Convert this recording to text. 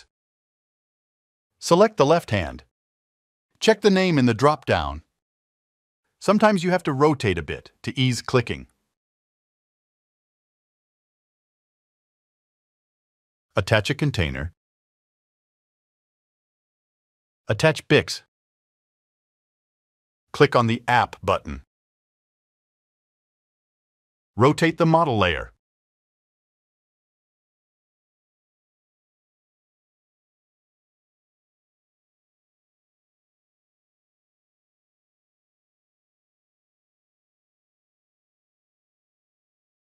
list. Select the left hand. Check the name in the drop-down. Sometimes you have to rotate a bit to ease clicking. Attach a container. Attach Bix. Click on the App button. Rotate the model layer.